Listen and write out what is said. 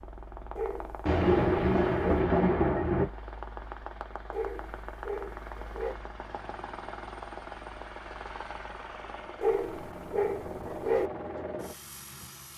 (no speech)